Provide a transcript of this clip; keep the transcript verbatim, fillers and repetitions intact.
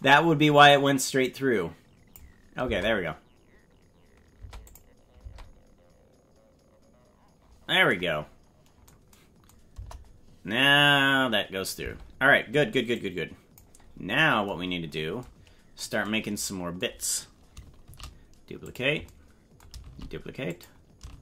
That would be why it went straight through. Okay, there we go. There we go. Now that goes through. Alright, good, good, good, good, good. Now what we need to do, start making some more bits. Duplicate. Duplicate.